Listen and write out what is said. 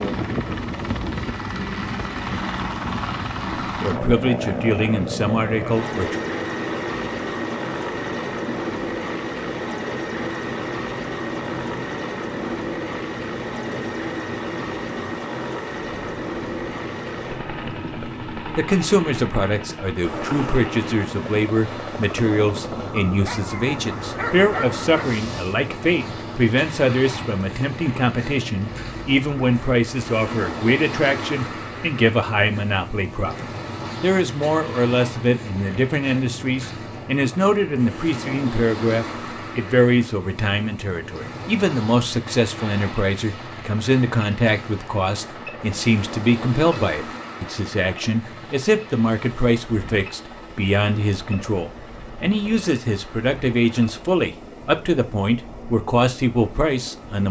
or privilege of dealing in semi-legal or the consumers of products are the true purchasers of labor, materials, and uses of agents. Fear of suffering a like fate prevents others from attempting competition even when prices offer a great attraction and give a high monopoly profit. There is more or less of it in the different industries, and as noted in the preceding paragraph, it varies over time and territory. Even the most successful enterpriser comes into contact with cost and seems to be compelled by it. It's his action as if the market price were fixed beyond his control, and he uses his productive agents fully, up to the point where cost equals price on the